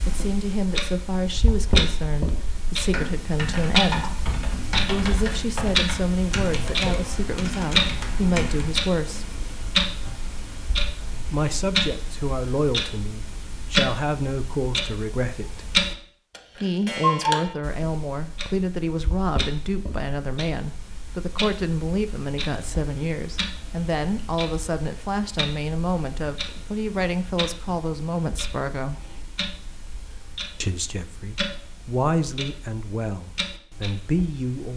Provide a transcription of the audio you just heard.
It seemed to him that so far as she was concerned, the secret had come to an end. It was as if she said in so many words that now the secret was out, he might do his worst. My subjects who are loyal to me shall have no cause to regret it. He, Ainsworth, or Aylmore, pleaded that he was robbed and duped by another man, but the court didn't believe him and he got 7 years. And then, all of a sudden, it flashed on me in a moment of, what do you writing fellows call those moments, Spargo? Geoffrey, wisely and well, and be you